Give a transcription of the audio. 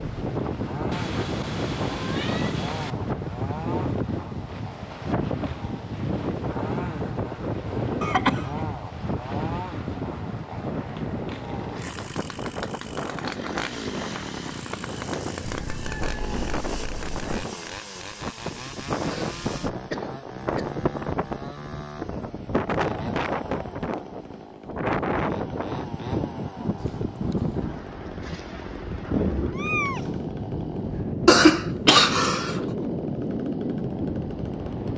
(no speech)